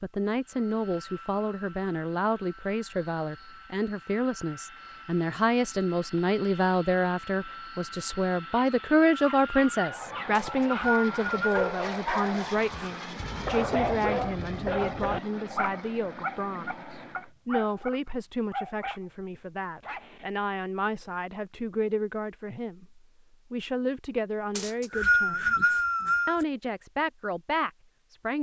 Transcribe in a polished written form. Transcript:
But the knights and nobles who followed her banner loudly praised her valor and her fearlessness, and their highest and most knightly vow thereafter was to swear by the courage of our princess. Grasping the horns of the bull that was upon his right hand, Jason dragged him until he had brought him beside the yoke of bronze. No, Philippe has too much affection for me for that, and I on my side have too great a regard for him. We shall live together on very good terms. Down, Ajax! Back, girl, back! Sprang